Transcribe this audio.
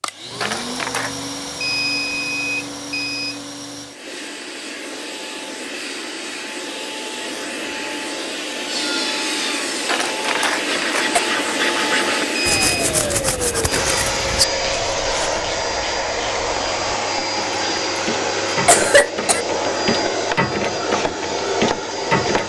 (no speech)